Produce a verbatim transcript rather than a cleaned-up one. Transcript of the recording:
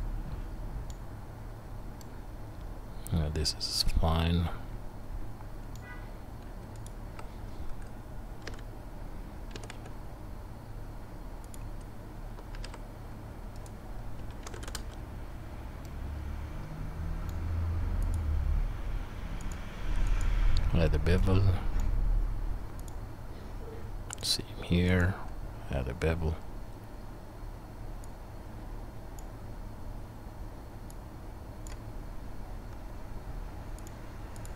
Uh, this is fine. Add a bevel. Same here. Add a bevel.